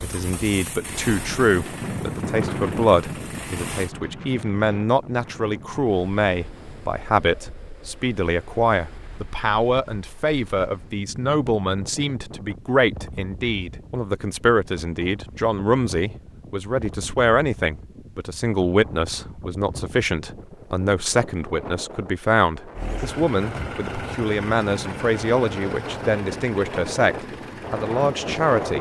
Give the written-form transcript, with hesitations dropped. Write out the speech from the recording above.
It is indeed but too true that the taste for blood is a taste which even men not naturally cruel may, by habit, speedily acquire. The power and favour of these noblemen seemed to be great indeed. One of the conspirators, indeed, John Rumsey, was ready to swear anything, but a single witness was not sufficient, and no second witness could be found. This woman, with the peculiar manners and phraseology which then distinguished her sect, had a large charity